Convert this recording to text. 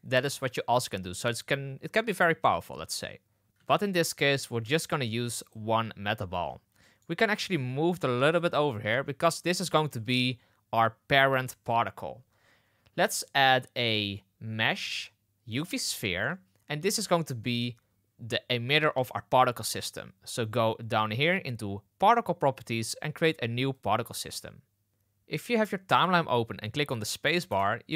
that is what you also can do. So it can be very powerful, let's say. But in this case, we're just going to use one Meta Ball. We can actually move it a little bit over here because this is going to be our parent particle. Let's add a mesh UV sphere, and this is going to be the emitter of our particle system. So go down here into particle properties and create a new particle system. If you have your timeline open and click on the spacebar, you